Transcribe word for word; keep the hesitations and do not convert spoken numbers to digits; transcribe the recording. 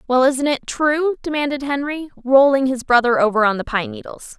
"Well, isn't it true?" demanded Henry, rolling his brother over on the pine needles.